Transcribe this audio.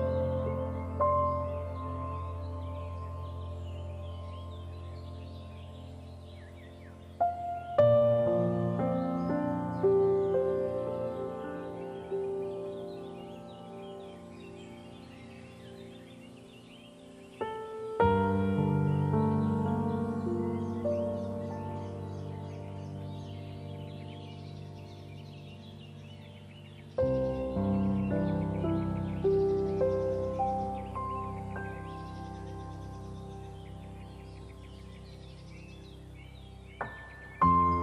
(no speech)